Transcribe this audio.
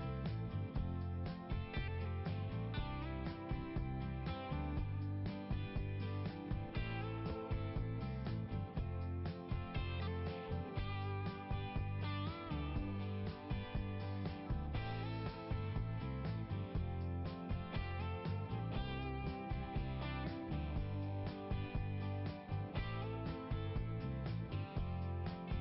(no speech)